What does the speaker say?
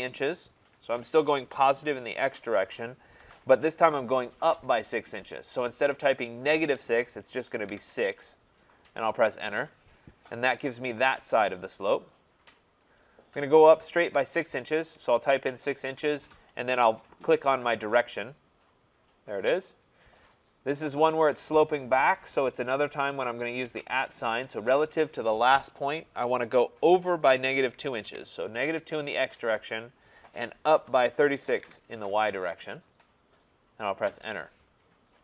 inches. So I'm still going positive in the x direction, but this time I'm going up by 6 inches. So instead of typing -6, it's just going to be 6, and I'll press enter. And that gives me that side of the slope. I'm going to go up straight by 6 inches, so I'll type in 6 inches, and then I'll click on my direction. There it is. This is one where it's sloping back, so it's another time when I'm going to use the @ sign. So relative to the last point, I want to go over by -2 inches. So -2 in the x direction, and up by 36 in the y direction. And I'll press enter.